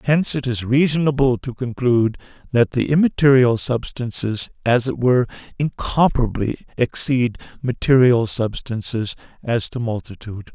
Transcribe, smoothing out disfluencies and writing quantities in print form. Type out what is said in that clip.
Hence, it is reasonable to conclude that the immaterial substances, as it were, incomparably exceed material substances as to multitude.